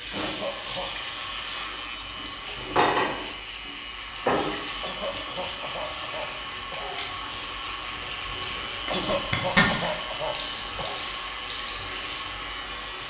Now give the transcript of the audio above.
(no speech)